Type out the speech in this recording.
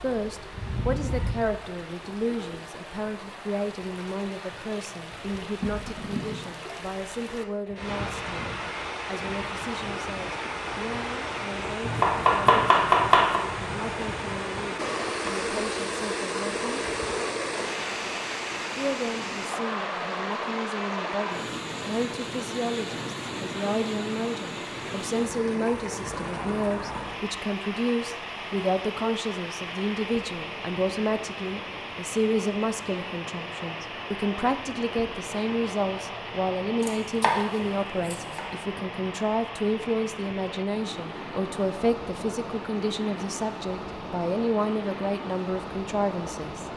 First, what is the character of the delusions apparently created in the mind of a person in the hypnotic condition by a simple word of mouth statement, as when a physician says, "Now I am going to nothing can be reached," and the patient suffers nothing? Here then it is seen that we have a mechanism in the body known to physiologists as the ideal motor or sensory motor system of nerves, which can produce, without the consciousness of the individual and automatically, a series of muscular contractions. We can practically get the same results while eliminating even the operator if we can contrive to influence the imagination or to affect the physical condition of the subject by any one of a great number of contrivances.